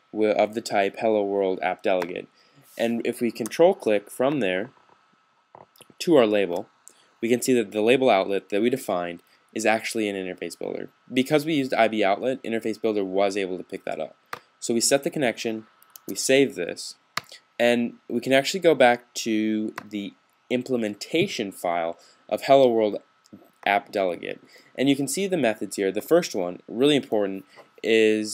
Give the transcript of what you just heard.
of the type Hello World app delegate. And if we control click from there to our label, we can see that the label outlet that we defined is actually an interface builder. Because we used IB outlet, interface builder was able to pick that up. So we set the connection, we save this, and we can actually go back to the implementation file of Hello World app delegate. And you can see the methods here. The first one, really important, is